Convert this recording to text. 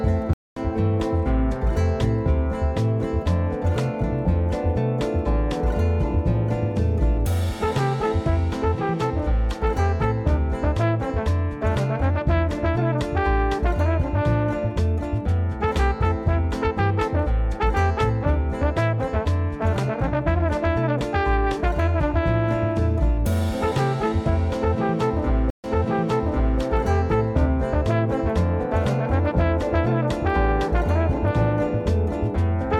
(no speech)